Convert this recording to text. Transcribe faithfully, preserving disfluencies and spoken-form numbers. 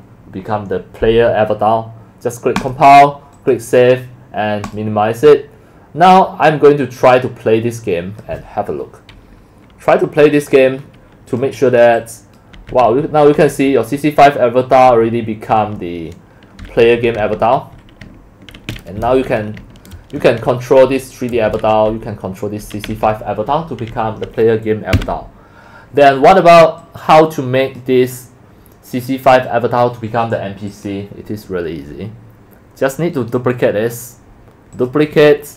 become the player avatar. Just click compile, click save, and minimize it. Now I'm going to try to play this game and have a look. Try to play this game to make sure that, wow, now you can see your C C five avatar already become the player game avatar. And now you can you can control this three D avatar, you can control this C C five avatar to become the player game avatar. Then what about how to make this C C five avatar to become the N P C? It is really easy. Just need to duplicate this, duplicate